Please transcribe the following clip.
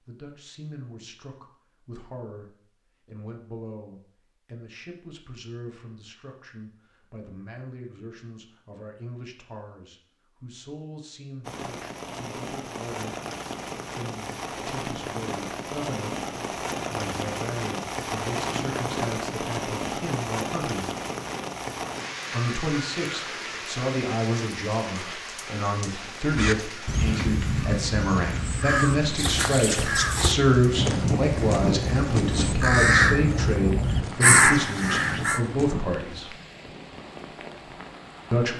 The Dutch seamen were struck with horror and went below, and the ship was preserved from destruction by the manly exertions of our English tars, whose souls seemed to On the 26th, saw the island of Java, and on the 30th, anchored at Samarang. That domestic strife serves likewise amply to supply the slave trade for the prisoners of both parties. Dutch